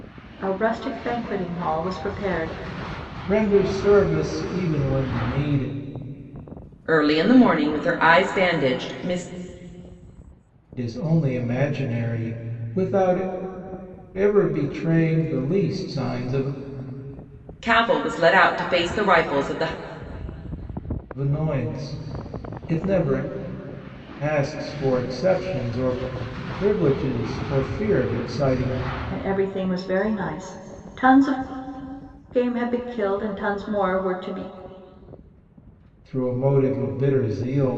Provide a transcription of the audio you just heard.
A rustic banqueting hall was prepared. Render service even when needed. Early in the morning, with her eyes bandaged, Miss is only imaginary, without ever betraying the least signs of... Cavill was let out to face the rifles of the annoyance. It never asks for exceptions or privileges for fear of exciting. And everything was very nice. Tons of game had been killed and tons more were to be. Through a motive of bitter zeal,